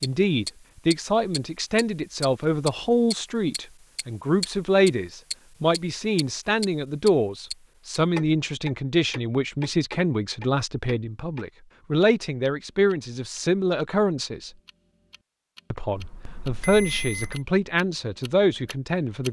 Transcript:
Indeed, the excitement extended itself over the whole street, and groups of ladies might be seen standing at the doors, some in the interesting condition in which Mrs. Kenwigs had last appeared in public, relating their experiences of similar occurrences, and furnishes a complete answer to those who contend for the